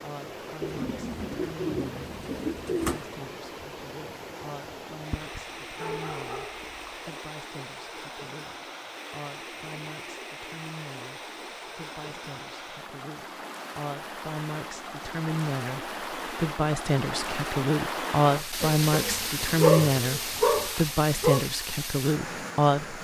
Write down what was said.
bystanders kept aloof. Awed by Mark's determined manner, the bystanders kept aloof. Awed